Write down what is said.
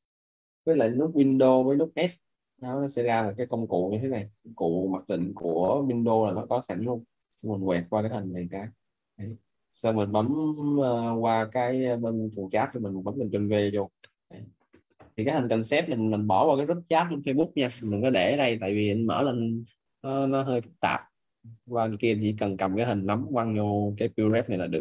với lại nút Windows với nút S, nó sẽ ra một cái công cụ như thế này. Công cụ mặc định của Windows là nó có sẵn luôn. Xong mình quẹt qua cái hình này cái. Đấy. Xong mình bấm qua cái bên phần chat rồi mình bấm Ctrl V vô. Đấy. Thì cái hình concept mình bỏ vào cái group chat trên Facebook nha, mình có để ở đây tại vì anh mở lên nó hơi phức tạp. Qua kia chỉ cần cầm cái hình nắm quăng vô cái PureRef này là được.